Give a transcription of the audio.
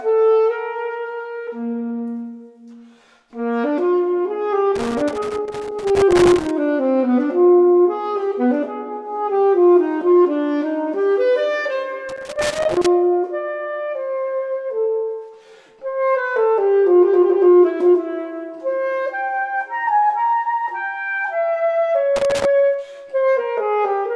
(no speech)